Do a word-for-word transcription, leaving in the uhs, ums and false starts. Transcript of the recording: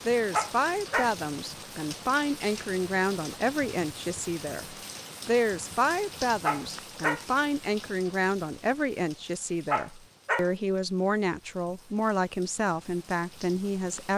There's five fathoms and fine anchoring ground on every inch you see there. There's five fathoms and fine anchoring ground on every inch you see there. Here he was more natural, more like himself, in fact, than he has ever